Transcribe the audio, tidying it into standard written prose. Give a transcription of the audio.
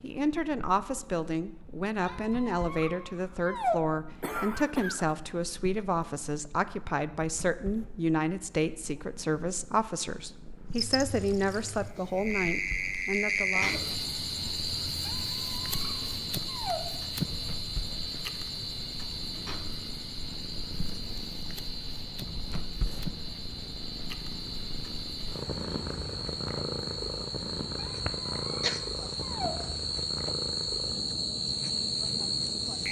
He entered an office building, went up in an elevator to the 3rd floor, and took himself to a suite of offices occupied by certain United States Secret Service officers. He says that he never slept the whole night and that the law...